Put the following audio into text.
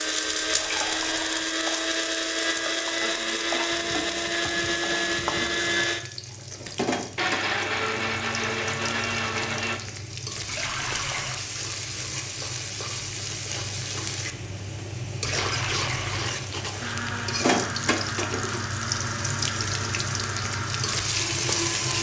(no speech)